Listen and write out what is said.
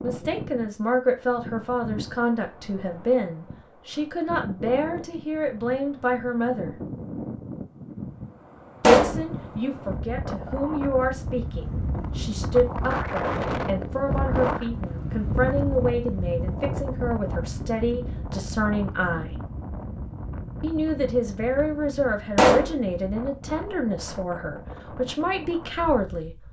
Mistaken as Margaret felt her father's conduct to have been, she could not bear to hear it blamed by her mother. "Vixen, you forget to whom you are speaking." She stood upright and firm on her feet now, confronting the waiting maid and fixing her with her steady, discerning eye. He knew that his very reserve had originated in a tenderness for her, which might be cowardly,